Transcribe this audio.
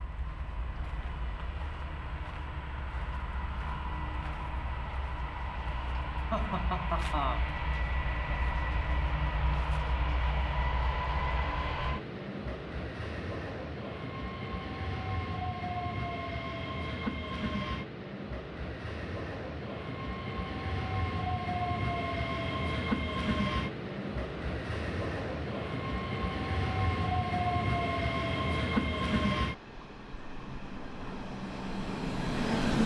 (no speech)